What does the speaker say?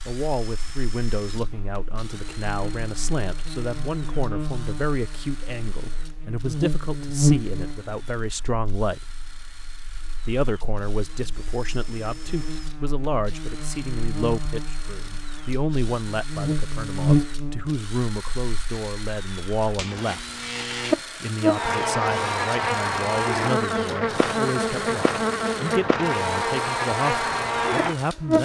A wall with 3 windows looking out onto the canal ran aslant, so that one corner formed a very acute angle, and it was difficult to see in it without very strong light. The other corner was disproportionately obtuse. It was a large but exceedingly low-pitched room, the only one let by the Capernaumons, to whose room a closed door led in the wall on the left. In the opposite side on the right-hand wall was another door, always kept locked. You get ill and taken to the hospital. What will happen then?